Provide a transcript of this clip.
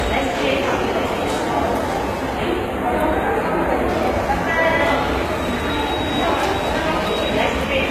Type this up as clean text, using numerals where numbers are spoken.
(no speech)